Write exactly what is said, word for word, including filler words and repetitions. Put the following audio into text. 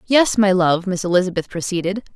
"Yes, my love," Miss Elizabeth proceeded.